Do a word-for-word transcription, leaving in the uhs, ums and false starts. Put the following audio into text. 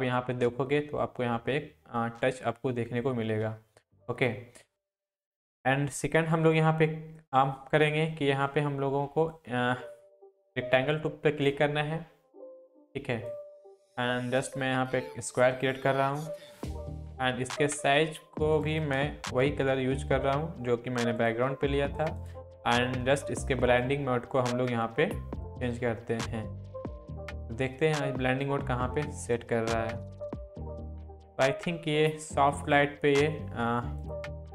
यहाँ पे देखोगे तो आपको यहाँ पे एक टच आपको देखने को मिलेगा। ओके, एंड सेकंड हम लोग यहाँ पे काम करेंगे कि यहाँ पे हम लोगों को रेक्टेंगल टूल पे क्लिक करना है, ठीक है। एंड जस्ट मैं यहाँ पे एक स्क्वायर क्रिएट कर रहा हूँ एंड इसके साइज को भी मैं वही कलर यूज कर रहा हूँ जो कि मैंने बैकग्राउंड पे लिया था। एंड जस्ट इसके ब्लेंडिंग मोड को हम लोग यहाँ पे चेंज करते हैं। देखते हैं ब्लेंडिंग मोड कहाँ पे सेट कर रहा है। तो आई थिंक ये सॉफ्ट लाइट पे ये आ,